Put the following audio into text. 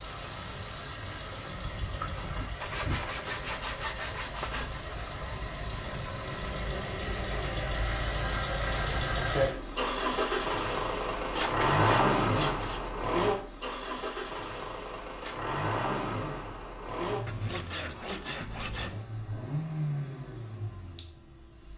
(no speech)